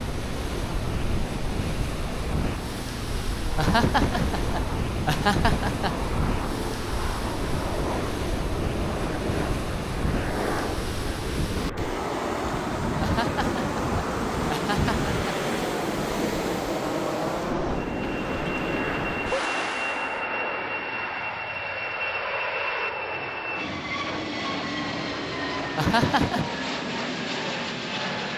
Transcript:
(no speech)